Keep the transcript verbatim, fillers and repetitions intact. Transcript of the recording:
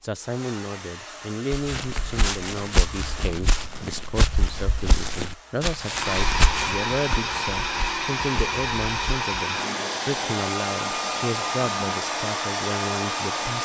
Simon nodded, and leaning his chin on the knob of his cane, disposed himself to listen. Rather surprised, Diavolo did so, thinking the old man taunted them. Shrieking aloud, he was grabbed by the scarf as one runs the past